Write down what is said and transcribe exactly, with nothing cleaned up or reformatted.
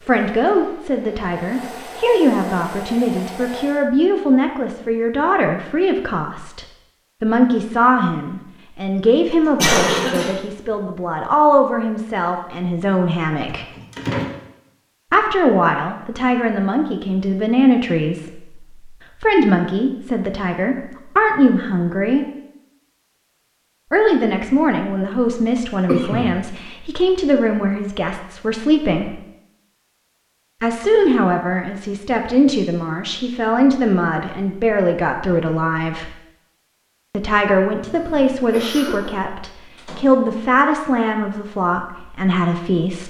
"Friend Goat," said the tiger, "here you have the opportunity to procure a beautiful necklace for your daughter, free of cost." The monkey saw him, and gave him a push so that he spilled the blood all over himself and his own hammock. After a while, the tiger and the monkey came to the banana trees. "Friend Monkey," said the tiger, "aren't you hungry?" Early the next morning, when the host missed one of his lambs, he came to the room where his guests were sleeping. As soon, however, as he stepped into the marsh, he fell into the mud and barely got through it alive. The tiger went to the place where the sheep were kept, killed the fattest lamb of the flock, and had a feast.